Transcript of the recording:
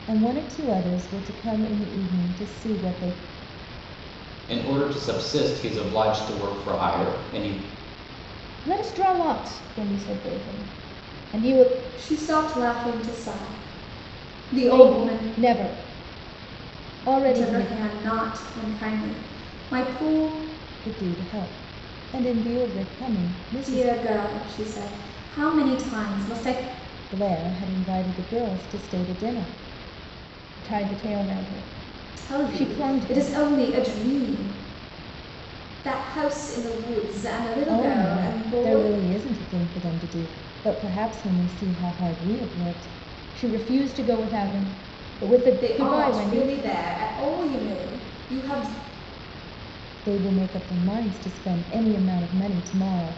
and 1 or 2 others were to come in the evening to see what they... In order to subsist, he is obliged to work for hire, and he... Let us draw lots, Amy said bravely. And you will... She stopped laughing to sigh. The old woman... Never. Already... Took her hand not unkindly. My pool... would do to help. And in view of their coming, Mrs. Dear girl, she said, how many times must I... Blair had invited the girls to stay to dinner. Tied the tail around her. Tell you, she clung to it is only a dream. That house in the woods and a little girl and boy... There really isn't a thing for them to do. But perhaps when they see how hard we have worked... She refused to go without him. But with the goodbye, Wendy... They are really there at all, you know. You have... They will make up their minds to spend any amount of money tomorrow